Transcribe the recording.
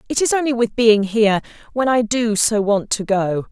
It is only with being here when I do so want to go.